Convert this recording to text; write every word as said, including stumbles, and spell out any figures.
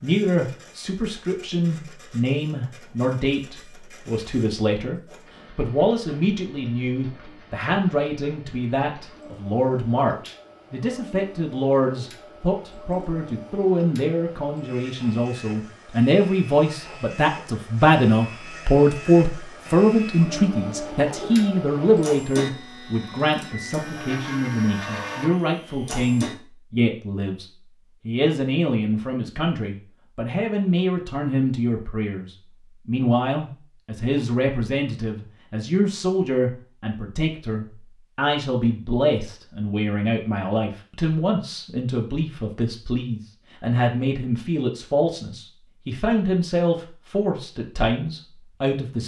Neither superscription, name, nor date was to this letter, but Wallace immediately knew the handwriting to be that of Lord March. The disaffected lords thought proper to throw in their conjurations also, and every voice but that of Badenoch poured forth fervent entreaties that he, their liberator, would grant the supplication of the nation. Your rightful king yet lives. He is an alien from his country, but heaven may return him to your prayers. Meanwhile, as his representative, as your soldier and protector, I shall be blessed in wearing out my life. Put him once into a belief of this please, and had made him feel its falseness. He found himself forced at times, out of the